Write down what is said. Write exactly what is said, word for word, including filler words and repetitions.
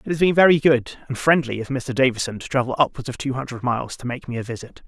It has been very good and friendly of Mister Davison to travel upwards of two hundred miles to make me a visit.